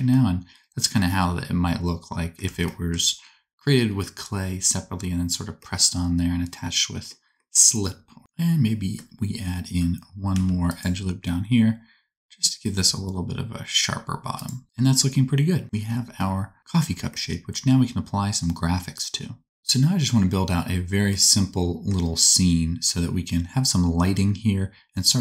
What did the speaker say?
now, and that's kind of how it might look like if it was created with clay separately and then sort of pressed on there and attached with slip. And maybe we add in one more edge loop down here just to give this a little bit of a sharper bottom. And that's looking pretty good. We have our coffee cup shape, which now we can apply some graphics to. So now I just want to build out a very simple little scene so that we can have some lighting here and start